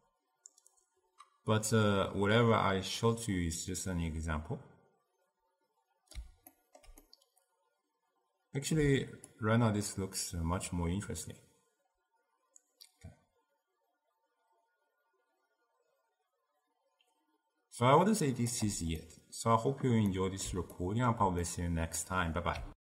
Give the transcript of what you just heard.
But whatever I showed to you is just an example. Actually, right now this looks much more interesting. Okay. So I wouldn't say this is it. So I hope you enjoy this recording. I'll probably see you next time. Bye bye.